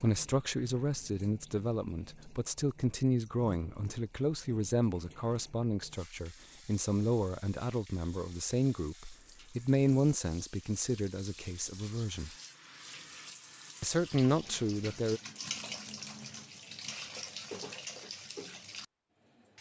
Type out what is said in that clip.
When a structure is arrested in its development but still continues growing until it closely resembles a corresponding structure in some lower and adult member of the same group, it may in one sense be considered as a case of reversion. It is certainly not true that there